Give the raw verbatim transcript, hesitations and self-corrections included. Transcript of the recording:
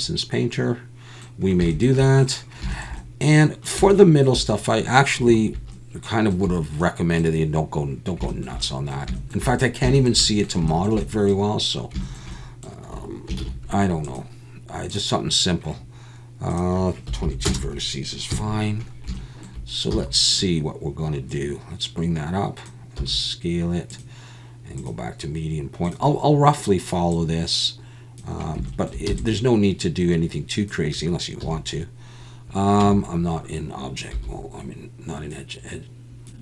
Since Painter, we may do that. And for the middle stuff, I actually kind of would have recommended you don't go don't go nuts on that. In fact, I can't even see it to model it very well, so um, I don't know. I just something simple. Uh, twenty-two vertices is fine. So let's see what we're going to do. Let's bring that up and scale it and go back to median point. I'll, I'll roughly follow this, um, but it, there's no need to do anything too crazy unless you want to. Um, I'm not in object mode. I mean, not in edge, edge